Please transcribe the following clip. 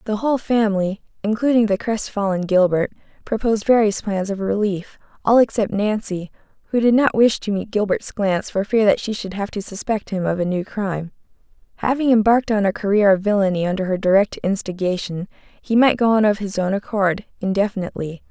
The whole family, including the crestfallen Gilbert, proposed various plans of relief, all except Nancy, who did not wish to meet Gilbert's glance for fear that she should have to suspect him of a new crime. Having embarked on a career of villainy under her direct instigation, he might go on of his own accord, indefinitely.